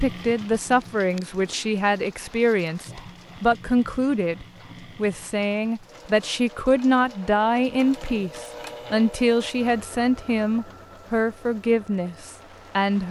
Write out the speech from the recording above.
depicted the sufferings which she had experienced, but concluded with saying that she could not die in peace until she had sent him her forgiveness and